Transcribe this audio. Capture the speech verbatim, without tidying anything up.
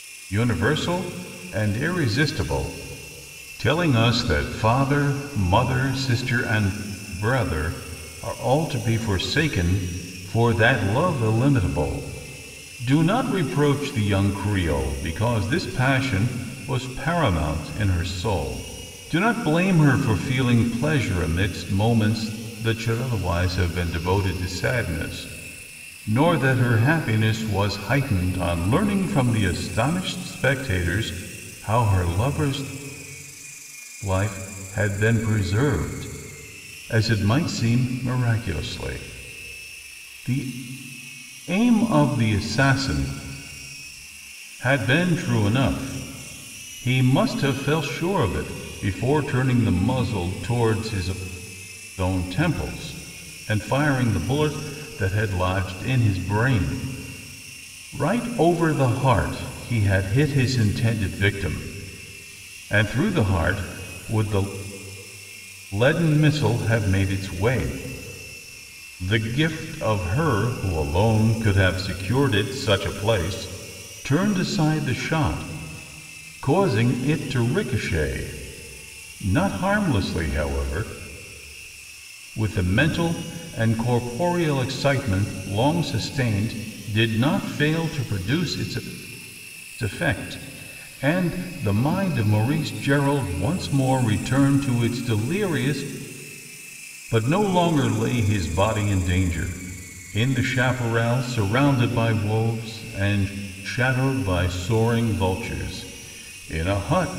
universal and irresistible, telling us that father, mother, sister, and brother are all to be forsaken for that love illimitable. Do not reproach the young Creole, because this passion was paramount in her soul. Do not blame her for feeling pleasure amidst moments that should otherwise have been devoted to sadness, nor that her happiness was heightened on learning from the astonished spectators how her lover's life had been preserved, as it might seem miraculously. The aim of the assassin had been true enough. He must have felt sure of it before turning the muzzle towards his own temples and firing the bullet that had lodged in his brain. Right over the heart he had hit his intended victim, and through the heart would the leaden missile have made its way, the gift of her who alone could have secured it such a place, turned aside the shot, causing it to ricochet, not harmlessly, however, with the mental and corporeal excitement long sustained did not fail to produce its effect, and the mind of Maurice Gerald once more returned to its delirious, but no longer lay his body in danger, in the chaparral surrounded by wolves and shadowed by soaring vultures, in a hut